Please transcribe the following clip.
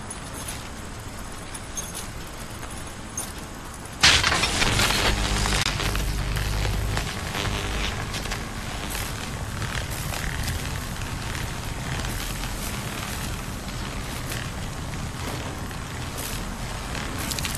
(no speech)